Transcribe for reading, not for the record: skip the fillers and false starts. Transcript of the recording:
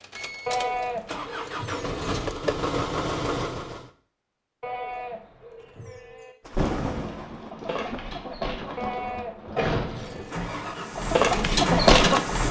(no speech)